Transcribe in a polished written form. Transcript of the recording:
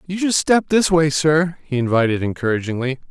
"You just step this way, sir," he invited encouragingly.